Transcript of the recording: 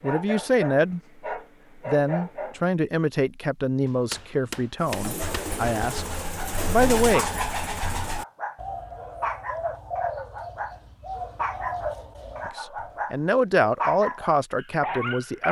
Whatever you say, Ned. Then, trying to imitate Captain Nemo's carefree tone, I asked, by the way, and no doubt all it cost our captain was the